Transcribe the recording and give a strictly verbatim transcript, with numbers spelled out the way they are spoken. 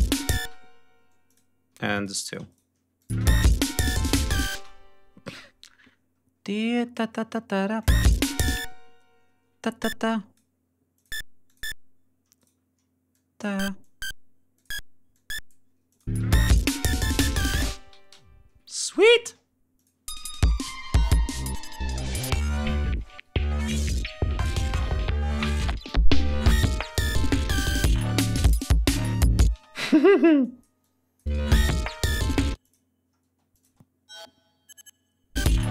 And this too. Ta ta ta ta ta ta ta ta ta. Sweet.